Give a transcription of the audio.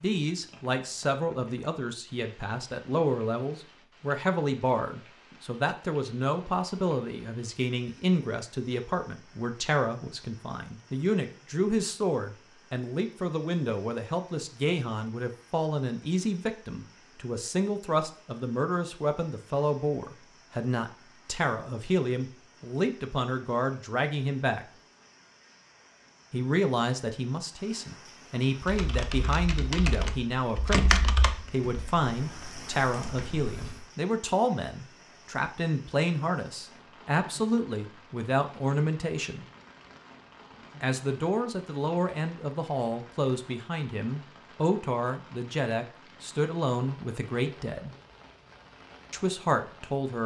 These, like several of the others he had passed at lower levels, were heavily barred, so that there was no possibility of his gaining ingress to the apartment where Terra was confined. The eunuch drew his sword and leaped for the window where the helpless Gahan would have fallen an easy victim to a single thrust of the murderous weapon the fellow bore, had not Terra of Helium leaped upon her guard, dragging him back. He realized that he must hasten, and he prayed that behind the window he now approached, he would find Terra of Helium. They were tall men, trapped in plain harness, absolutely without ornamentation. As the doors at the lower end of the hall closed behind him, Otar the Jeddak stood alone with the great dead. Chwi's heart told her